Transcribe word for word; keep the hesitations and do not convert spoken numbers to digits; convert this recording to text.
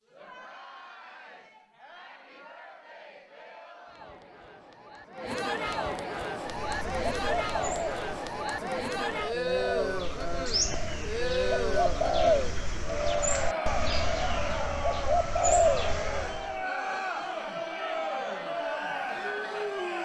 (no speech)